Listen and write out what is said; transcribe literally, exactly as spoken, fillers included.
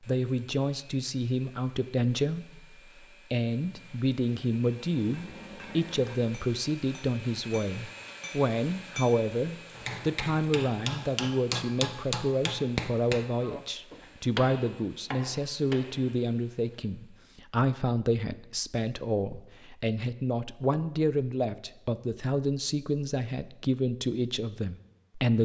They rejoiced to see him out of danger, and bidding him adieu, each of them proceeded on his way. When, however, the time arrived that we were to make preparation for our voyage, to buy the goods necessary to the undertaking, I found they had spent all, and had not one dirham left of the thousand sequins I had given to each of them. And the